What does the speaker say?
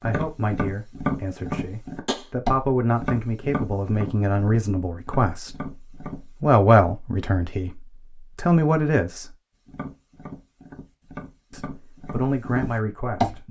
"I hope, my dear," answered she, "that papa would not think me capable of making an unreasonable request." "Well, well," returned he, "tell me what it is, but only grant my request.